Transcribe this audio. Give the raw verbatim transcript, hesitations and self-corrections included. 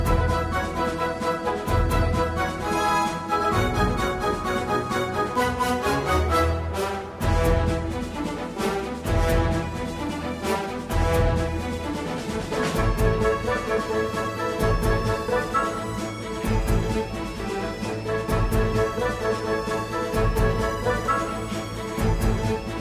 (no speech)